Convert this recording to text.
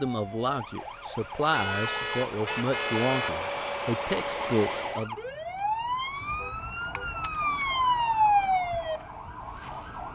system of logic supplies what was much wanted, a textbook of